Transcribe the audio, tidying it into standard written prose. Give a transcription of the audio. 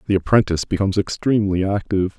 The apprentice becomes extremely active.